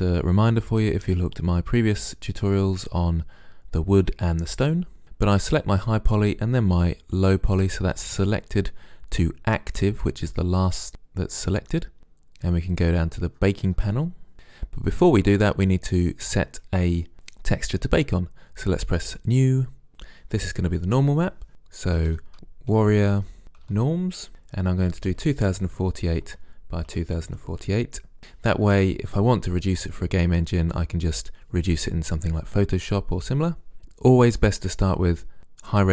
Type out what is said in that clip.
The reminder for you if you looked at my previous tutorials on the wood and the stone. But I select my high poly and then my low poly, so that's selected to active, which is the last that's selected. And we can go down to the baking panel. But before we do that, we need to set a texture to bake on. So let's press new. This is going to be the normal map. So warrior norms, and I'm going to do 2048 by 2048. That way, if I want to reduce it for a game engine, I can just reduce it in something like Photoshop or similar. Always best to start with high